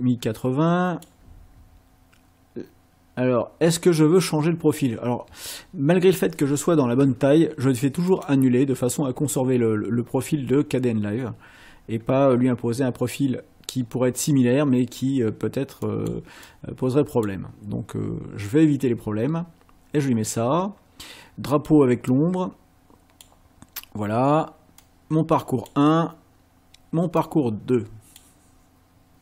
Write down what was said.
1080. Alors, est-ce que je veux changer le profil? Alors, malgré le fait que je sois dans la bonne taille, je fais toujours annuler de façon à conserver le profil de Kdenlive et pas lui imposer un profil qui pourrait être similaire mais qui peut-être poserait problème. Donc, je vais éviter les problèmes et je lui mets ça. Drapeau avec l'ombre. Voilà. Mon parcours 1, mon parcours 2.